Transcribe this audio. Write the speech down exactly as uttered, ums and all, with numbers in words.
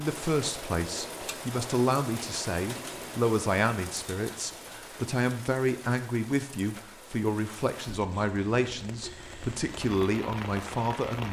In the first place, you must allow me to say, low as I am in spirits, that I am very angry with you for your reflections on my relations, particularly on my father and